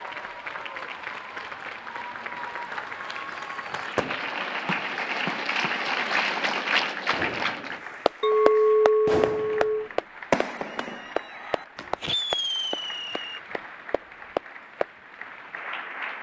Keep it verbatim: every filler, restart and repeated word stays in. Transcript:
(no speech)